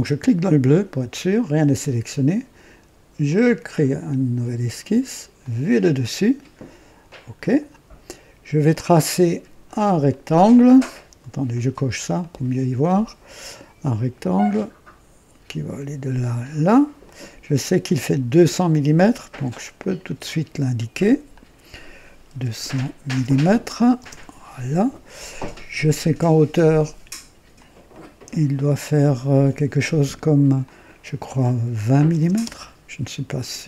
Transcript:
Je clique dans le bleu pour être sûr, rien n'est sélectionné. Je crée une nouvelle esquisse, vue de dessus. OK. Je vais tracer un rectangle. Attendez, je coche ça pour mieux y voir. Un rectangle qui va aller de là à là. Je sais qu'il fait 200 mm, donc je peux tout de suite l'indiquer. 200 mm. Voilà. Je sais qu'en hauteur, il doit faire quelque chose comme, je crois, 20 mm. Je ne suis pas sûr.